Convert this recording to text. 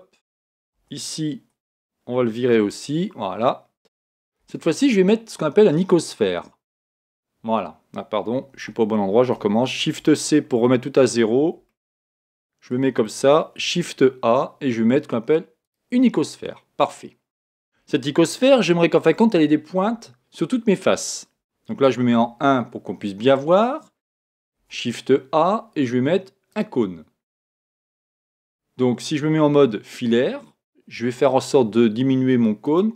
Ici, on va le virer aussi. Voilà. Cette fois-ci, je vais mettre ce qu'on appelle un icosphère. Voilà. Ah, pardon, je ne suis pas au bon endroit, je recommence. Shift C pour remettre tout à 0. Je le mets comme ça. Shift A et je vais mettre ce qu'on appelle une icosphère. Parfait. Cette icosphère, j'aimerais qu'en fin de compte, elle ait des pointes sur toutes mes faces. Donc là, je me mets en 1 pour qu'on puisse bien voir. Shift A et je vais mettre un cône. Donc si je me mets en mode filaire, je vais faire en sorte de diminuer mon cône